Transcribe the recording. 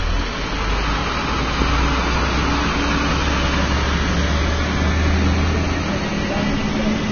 (no speech)